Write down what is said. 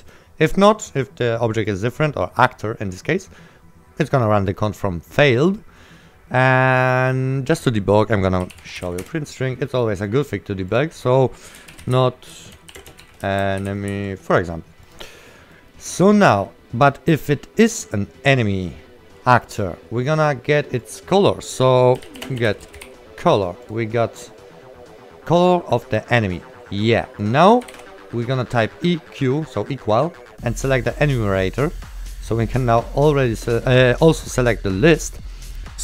If not, if the object is different, or actor in this case, it's gonna run the count from failed. And just to debug, I'm gonna show you print string. It's always a good thing to debug. So not enemy, for example. So now, but if it is an enemy actor, we're gonna get its color. So we get color. We got color of the enemy. Yeah. Now we're gonna type EQ, so equal, and select the enumerator. So we can now already also select the list.